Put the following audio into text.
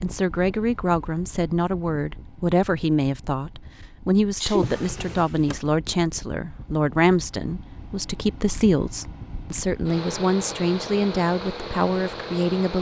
and Sir Gregory Grogram said not a word, whatever he may have thought, when he was told that Mr. Daubeny's Lord Chancellor, Lord Ramsden, was to keep the seals. Certainly was one strangely endowed with the power of creating a